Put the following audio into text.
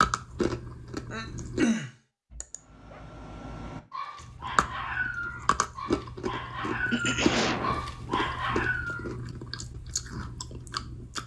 (no speech)